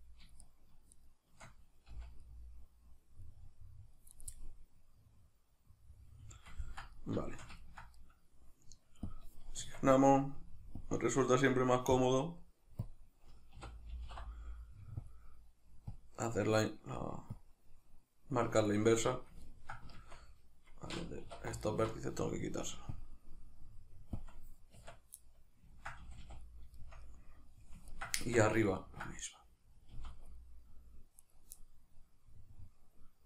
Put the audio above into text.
Vale. Asignamos. Me resulta siempre más cómodo hacer marcar la inversa. Vale, estos vértices tengo que quitárselos. Y arriba la misma.